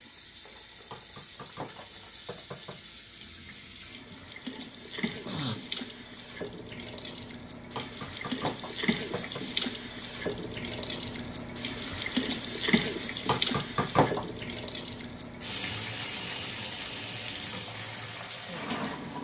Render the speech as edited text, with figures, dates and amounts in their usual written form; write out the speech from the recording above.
(no speech)